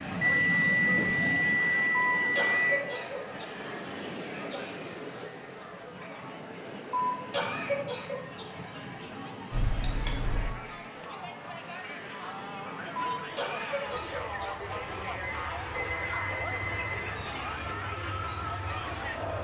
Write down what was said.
(no speech)